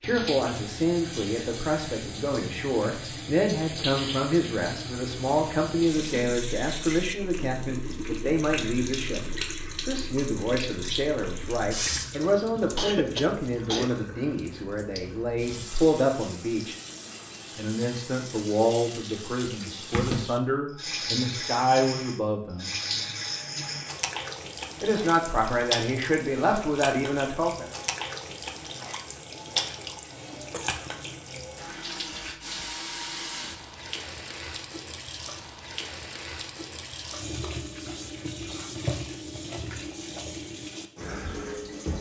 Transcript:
cheerful as a sand flea at the prospect of going ashore, Ned had come from his rest with a small company of the sailors to ask permission of the captain if they might leave the ship. Chris knew the voice of the sailor was right, and was on the point of jumping into one of the dinghies where they lay pulled up on the beach. In an instant, the walls of the prison split asunder, and the sky was above them. It is not proper that he should be left without even a token.